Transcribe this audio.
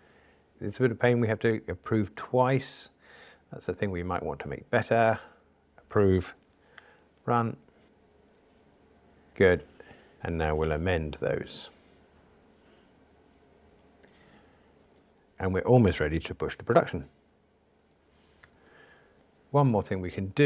It's a bit of pain. We have to approve twice. That's the thing we might want to make better. Approve, run. Good. And now we'll amend those. And we're almost ready to push to production. One more thing we can do